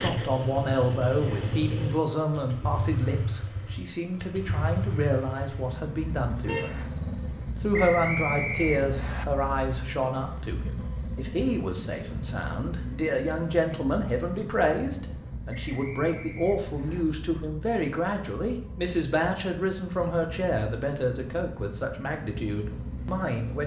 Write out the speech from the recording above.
Propped on one elbow, with heaving bosom and parted lips, she seemed to be trying to realise what had been done to her. Through her undried tears her eyes shone up to him. If he was safe and sound, dear young gentleman, heaven be praised, and she would break the awful news to him very gradually. Mrs. Batch had risen from her chair the better to cope with such magnitude. Mine, when